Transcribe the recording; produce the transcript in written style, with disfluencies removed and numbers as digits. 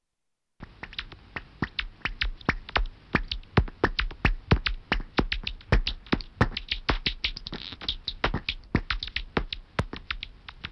(no speech)